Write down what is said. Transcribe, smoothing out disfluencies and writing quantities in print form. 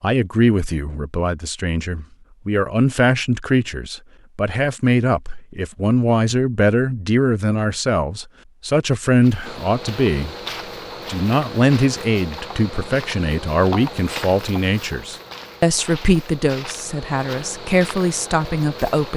"I agree with you," replied the stranger. "We are unfashioned creatures, but half made up. If one wiser, better, dearer than ourselves, such a friend ought to be, do not lend his aid to perfectionate our weak and faulty natures." "Let's repeat the dose," said Hatteras, carefully stopping up the opening